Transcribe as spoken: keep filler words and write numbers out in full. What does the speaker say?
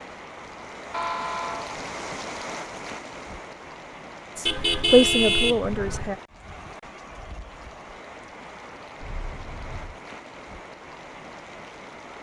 Placing a pillow under his head.